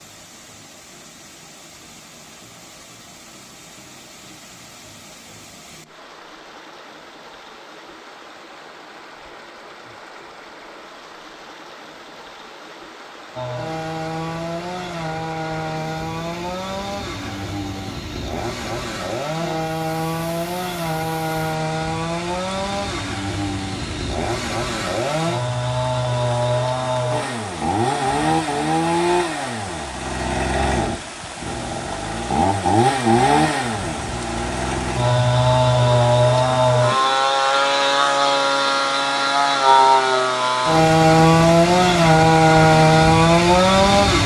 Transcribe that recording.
(no speech)